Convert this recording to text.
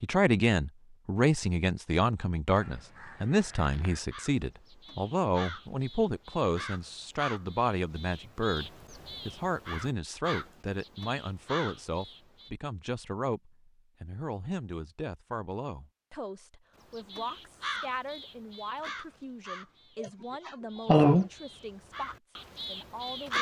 He tried again, racing against the oncoming darkness, and this time he succeeded. Although, when he pulled it close and straddled the body of the magic bird, his heart was in his throat that it might unfurl itself, become just a rope, and hurl him to his death far below. Coast, with rocks scattered in wild profusion, is one of the most interesting spots in all the world.